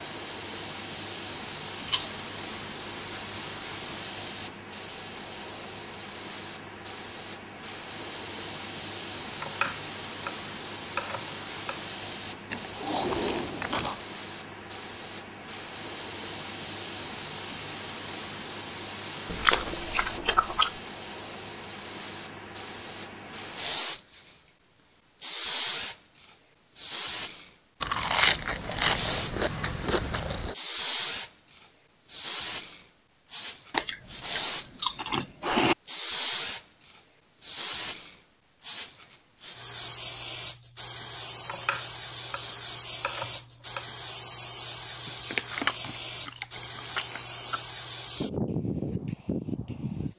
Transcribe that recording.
(no speech)